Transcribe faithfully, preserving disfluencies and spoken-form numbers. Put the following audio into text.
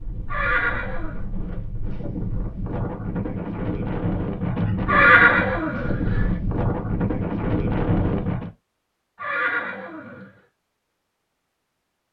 (no speech)